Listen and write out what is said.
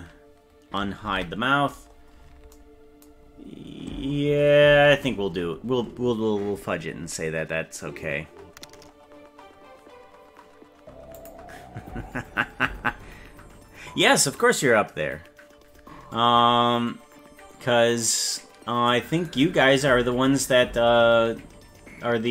unhide the mouth. Yeah, I think we'll do it. We'll fudge it and say that that's okay. Yes, of course you're up there. Because I think you guys are the ones that are the